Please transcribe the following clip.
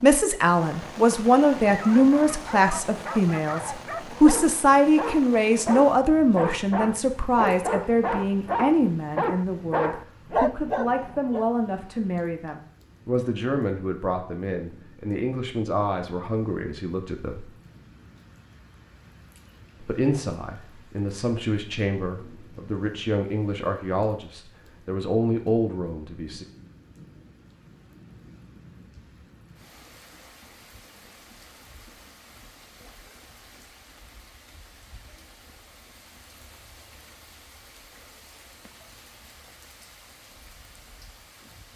Mrs. Allen was one of that numerous class of females whose society can raise no other emotion than surprise at there being any men in the world who could like them well enough to marry them. It was the German who had brought them in, and the Englishman's eyes were hungry as he looked at them. But inside, in the sumptuous chamber of the rich young English archaeologist, there was only old Rome to be seen.